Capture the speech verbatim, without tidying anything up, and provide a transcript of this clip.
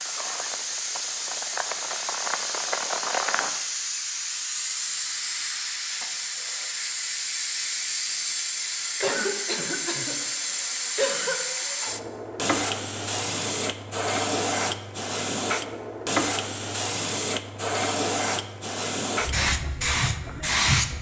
(no speech)